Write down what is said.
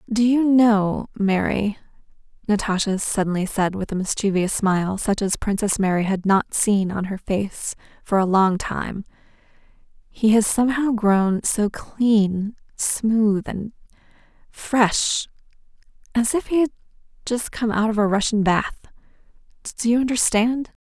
Do you know, Mary, Natasha suddenly said with a mischievous smile such as Princess Mary had not seen on her face for a long time, he has somehow grown so clean, smooth, and fresh, as if he had just come out of a Russian bath. Do you understand?